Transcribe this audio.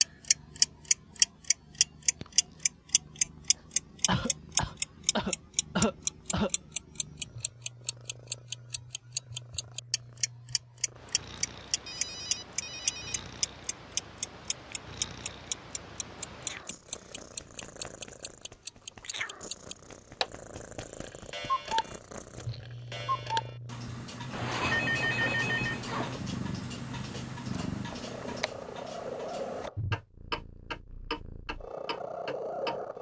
(no speech)